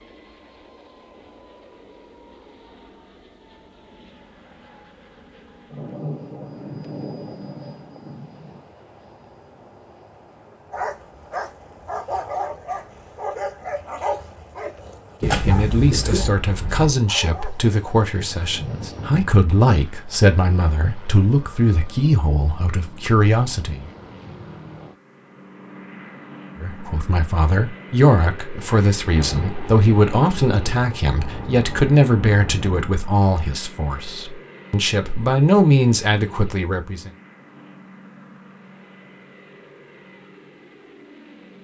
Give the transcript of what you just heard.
Him at least a sort of cousinship to the Quarter Sessions. "I could like," said my mother, "to look through the keyhole out of curiosity." Quoth my father, Yorick, for this reason, though he would often attack him, yet could never bear to do it with all his force. Ship by no means adequately represent